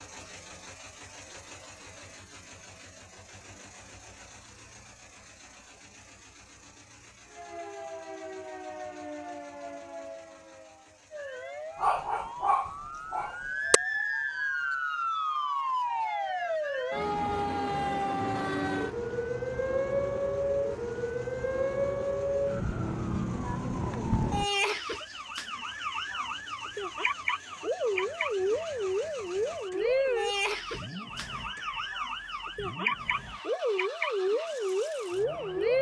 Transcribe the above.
(no speech)